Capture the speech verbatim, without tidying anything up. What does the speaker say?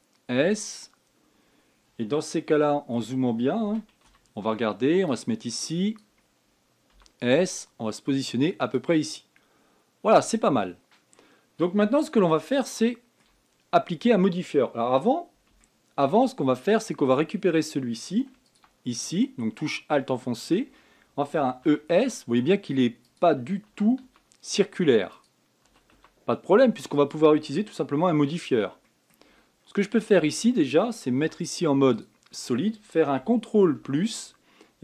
S. Et dans ces cas-là, en zoomant bien, hein, on va regarder, on va se mettre ici. S, on va se positionner à peu près ici. Voilà, c'est pas mal. Donc maintenant, ce que l'on va faire, c'est appliquer un modifieur. Alors avant, avant ce qu'on va faire, c'est qu'on va récupérer celui-ci, ici, donc touche Alt enfoncé. On va faire un E S. Vous voyez bien qu'il n'est pas du tout circulaire. Pas de problème, puisqu'on va pouvoir utiliser tout simplement un modifieur. Ce que je peux faire ici déjà, c'est mettre ici en mode solide, faire un contrôle plus,